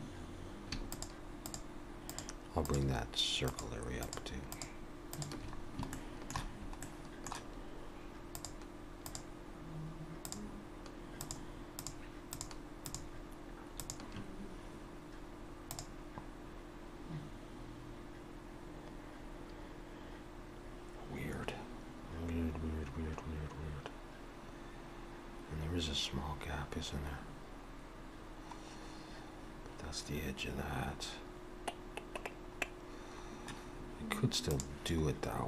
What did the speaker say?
I'll bring that circle area up too. Weird. And there is a small gap, isn't there? That's the edge of that. I could still do it that